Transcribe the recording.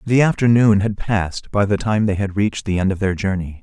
The afternoon had passed by the time they had reached the end of their journey.